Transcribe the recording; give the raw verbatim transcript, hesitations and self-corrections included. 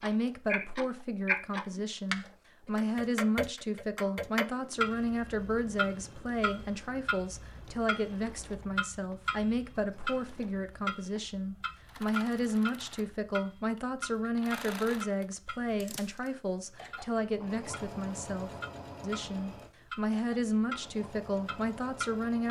I make but a poor figure at composition. My head is much too fickle. My thoughts are running after birds' eggs, play, and trifles, till I get vexed with myself. I make but a poor figure at composition. My head is much too fickle. My thoughts are running after birds' eggs, play, and trifles, till I get vexed with myself. Position. My head is much too fickle. My thoughts are running after